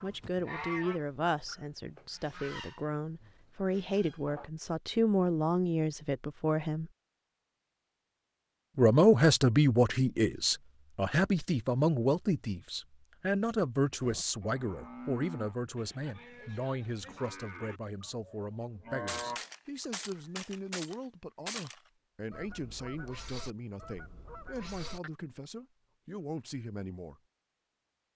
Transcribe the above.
Much good it will do either of us, answered Stuffy with a groan, for he hated work and saw 2 more long years of it before him. Rameau has to be what he is, a happy thief among wealthy thieves, and not a virtuous swaggerer, or even a virtuous man, gnawing his crust of bread by himself or among beggars. He says there's nothing in the world but honor, an ancient saying which doesn't mean a thing. And my father confessor, you won't see him anymore.